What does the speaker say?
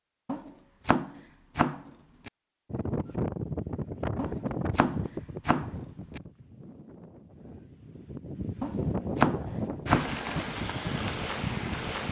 (no speech)